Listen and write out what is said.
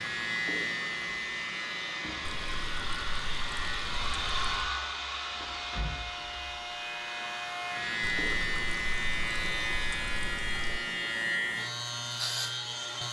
(no speech)